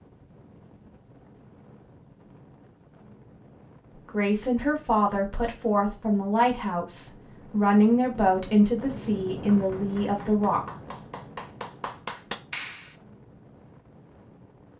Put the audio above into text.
Grace and her father put forth from the lighthouse, running their boat into the sea in the lee of the rock.